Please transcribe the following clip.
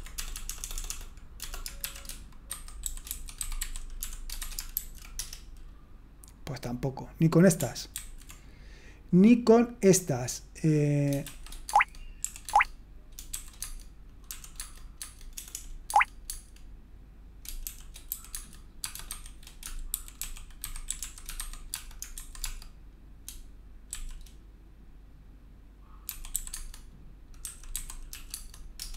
Pues tampoco, ni con estas. Ni con estas.